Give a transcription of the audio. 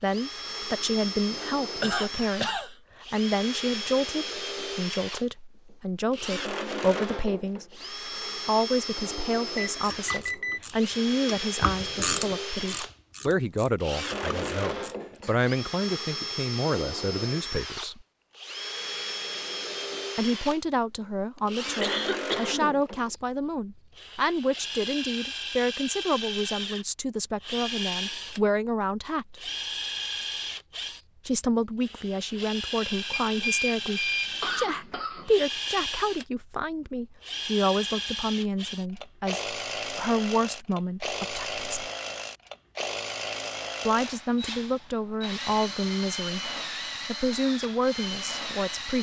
then that she had been helped into a carriage, and then she had jolted and jolted and jolted over the pavings, always with his pale face opposite, and she knew that his eyes were full of pity. Where he got it all, I don't know, but I am inclined to think it came more or less out of the newspapers. And he pointed out to her on the turf a shadow cast by the moon, and which did indeed bear a considerable resemblance to the spectre of a man wearing a round hat. She stumbled weakly as she ran toward him, crying hysterically, "Jack, dear Jack, how did you find me?" He always looked upon the incident as her worst moment of toughest. Obliges them to be looked over in all the misery that presumes a worthiness or its